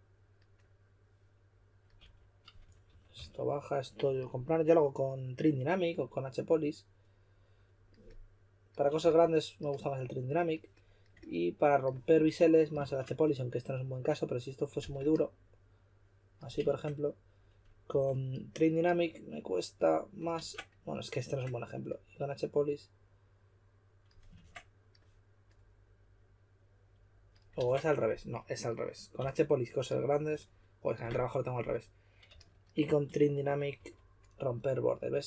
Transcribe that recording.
Esto baja, esto yo comprar, yo lo hago con Trim Dynamic o con H-Polish. Para cosas grandes me gusta más el Trim Dynamic. Y para romper biseles más el H-Polish, aunque este no es un buen caso, pero si esto fuese muy duro, así por ejemplo, con Trim Dynamic me cuesta más. Bueno, es que este no es un buen ejemplo. Y con H-Polish. O es al revés. No, es al revés. Con H-Polish cosas grandes. O en el trabajo lo tengo al revés. Y con Trim Dynamic romper borde. ¿Ves?